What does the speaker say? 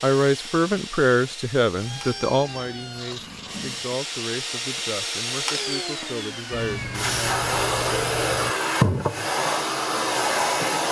I raise fervent prayers to heaven that the Almighty may exalt the race of the just and mercifully fulfill the desires of your